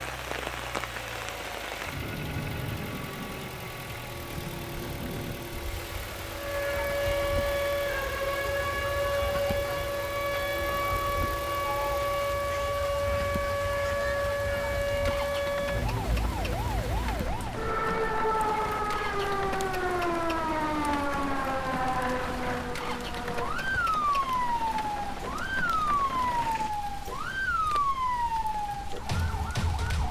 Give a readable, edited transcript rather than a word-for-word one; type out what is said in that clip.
(no speech)